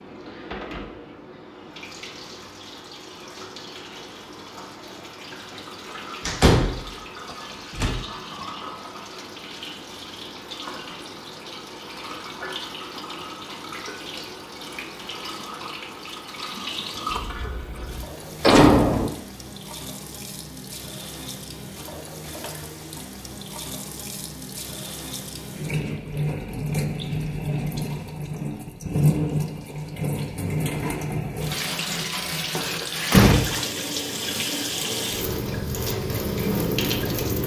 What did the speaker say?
(no speech)